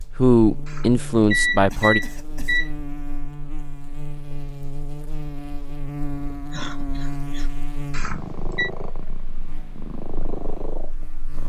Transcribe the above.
who influenced by party.